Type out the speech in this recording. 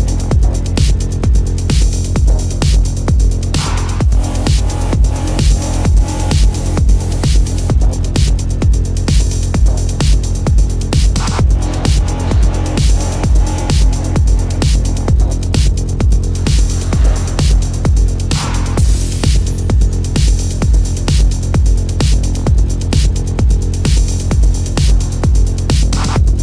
(no speech)